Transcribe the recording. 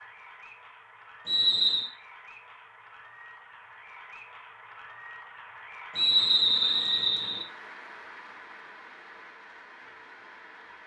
(no speech)